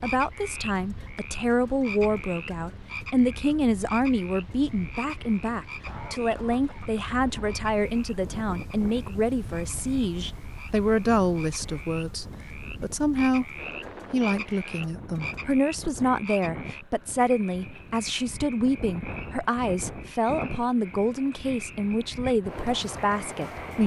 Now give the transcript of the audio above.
About this time, a terrible war broke out, and the king and his army were beaten back and back, till at length they had to retire into the town and make ready for a siege. They were a dull list of words, but somehow he liked looking at them. Her nurse was not there, but suddenly, as she stood weeping, her eyes fell upon the golden case in which lay the precious basket. "We